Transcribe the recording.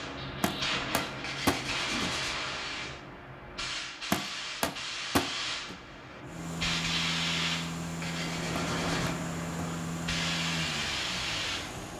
(no speech)